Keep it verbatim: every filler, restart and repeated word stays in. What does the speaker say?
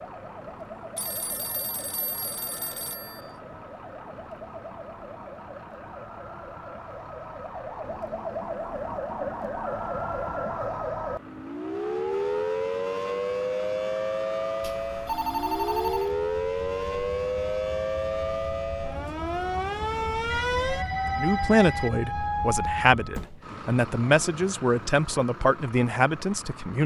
New Planetoid was inhabited, and that the messages were attempts on the part of the inhabitants to communicate.